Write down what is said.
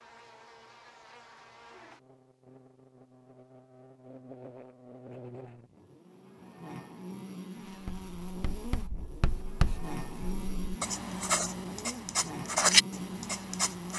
(no speech)